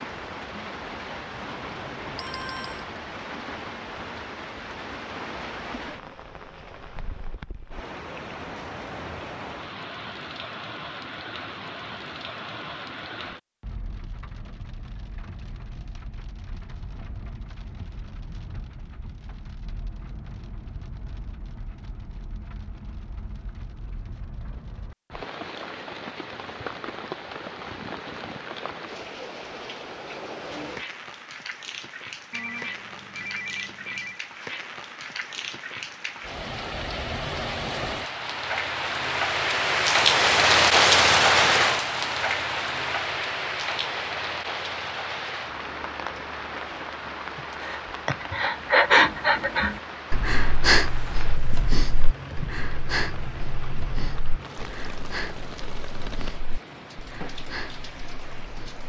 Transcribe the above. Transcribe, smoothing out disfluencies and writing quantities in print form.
(no speech)